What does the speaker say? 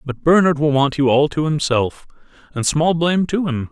But Bernard will want you all to himself, and small blame to him,